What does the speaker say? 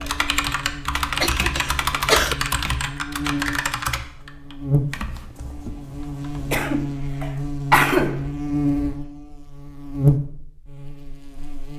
(no speech)